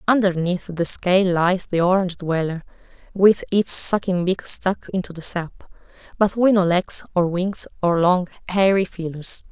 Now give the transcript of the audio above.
Underneath the scale lies the orange dweller, with its sucking beak stuck into the sap, but with no legs or wings or long, hairy phylus.